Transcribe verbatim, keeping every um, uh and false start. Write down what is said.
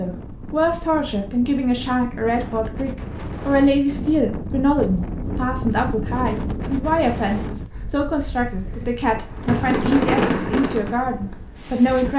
Worst torture than giving a shark a red-hot brick, or a lady steel crinoline fastened up with high and wire fences so constructed that the cat might find easy access into your garden, but no